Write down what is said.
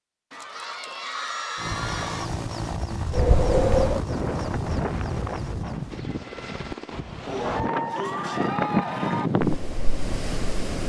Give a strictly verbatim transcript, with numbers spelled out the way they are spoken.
(no speech)